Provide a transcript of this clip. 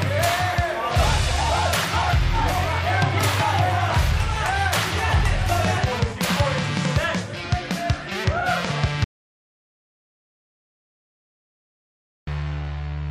(no speech)